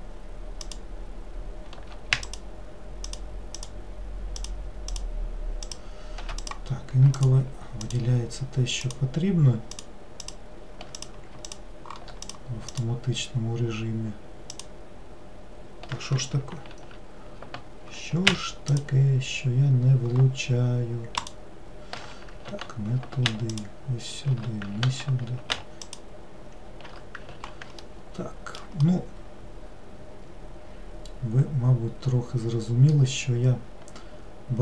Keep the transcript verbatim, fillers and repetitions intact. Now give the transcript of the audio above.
Так, інколи виділяється те, що потрібно в автоматичному режимі. Так що ж таке? Що ж таке, що я не вилучаю? Так, не туди, ось сюди, не сюди. Так, ну, ви, мабуть, трохи зрозуміли, що я